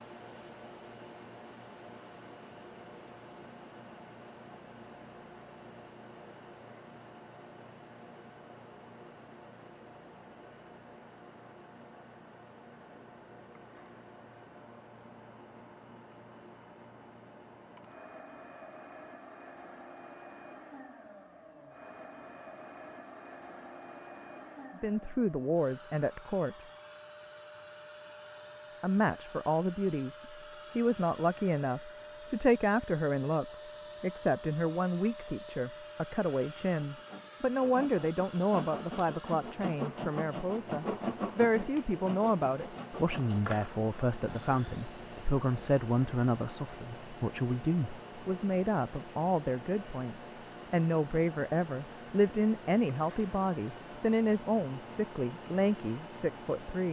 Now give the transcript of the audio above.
Been through the wars and at court. A match for all the beauties. He was not lucky enough to take after her in looks, except in her one weak feature, a cutaway chin. But no wonder they don't know about the 5 o'clock train for Mariposa. Very few people know about it. Washing them, therefore, first at the fountain, the pilgrims said one to another softly, "What shall we do?" Was made up of all their good points, and no braver ever lived in any healthy body than in his own sickly, lanky 6'3".